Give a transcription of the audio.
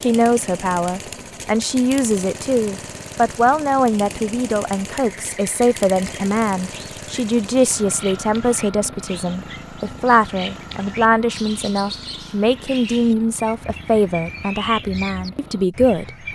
She knows her power, and she uses it too, but well knowing that to wheedle and coax is safer than to command, she judiciously tempers her despotism with flattery and blandishments enough to make him deem himself a favored and a happy man. To be good,